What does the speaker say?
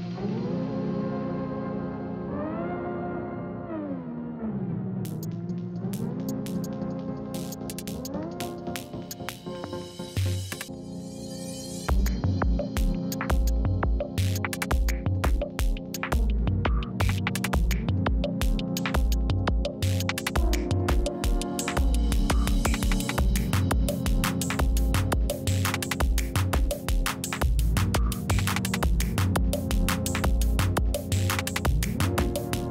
(no speech)